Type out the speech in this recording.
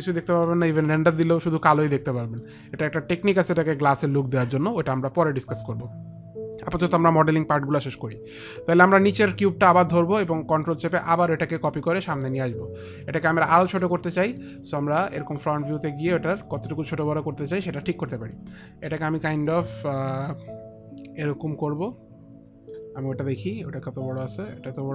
কিছু দেখতে পারবেন না, ইভেন রেন্ডার দিলেও শুধু কালোই দেখতে পারবেন। এটা একটা টেকনিক আছে এটাকে গ্লাসের লুক দেওয়ার জন্য, ওটা আমরা পরে ডিসকাস করব। আপাতত আমরা মডেলিং পার্টগুলো শেষ করি। তাহলে আমরা নিচের কিউবটা আবার ধরবো এবং কন্ট্রোল চেপে আবার এটাকে কপি করে সামনে নিয়ে আসবো। এটাকে আমরা আরও ছোটো করতে চাই, সো আমরা এরকম ফ্রন্ট ভিউতে গিয়ে ওটার কতটুকু ছোটো বড়ো করতে চাই সেটা ঠিক করতে পারি। এটাকে আমি কাইন্ড অফ এরকম করব। আমি ওটা দেখি ওটা কত বড় আছে, এটা তো